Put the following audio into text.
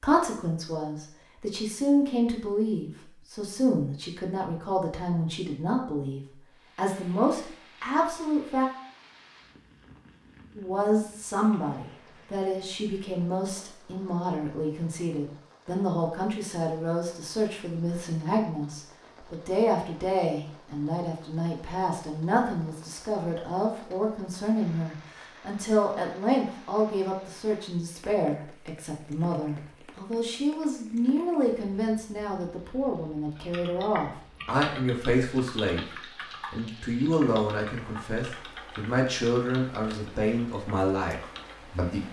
Consequence was that she soon came to believe, so soon that she could not recall the time when she did not believe, as the most absolute fact was somebody. That is, she became most immoderately conceited. Then the whole countryside arose to search for the missing Agnes, but day after day and night after night passed, and nothing was discovered of or concerning her, until at length all gave up the search in despair, except the mother, although she was nearly convinced now that the poor woman had carried her off. I am your faithful slave, and to you alone I can confess that my children are the bane of my life, but the